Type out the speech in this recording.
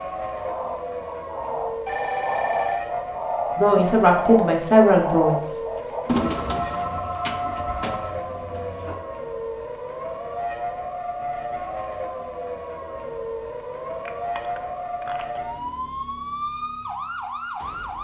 Though interrupted by several droids.